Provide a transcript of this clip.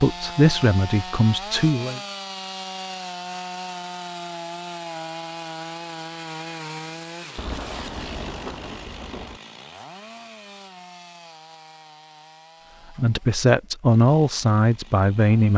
But this remedy comes too late. And beset on all sides by vain imagination.